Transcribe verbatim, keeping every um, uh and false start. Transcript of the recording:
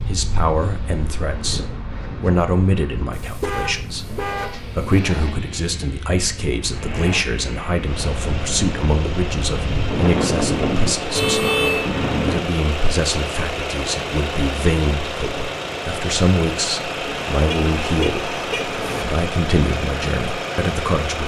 His power and threats were not omitted in my calculations. A creature who could exist in the ice caves of the glaciers and hide himself from pursuit among the ridges of inaccessible precipices. But being possessing faculties, it would be vain to hope. After some weeks, my wound healed, and I continued my journey. I had the courage to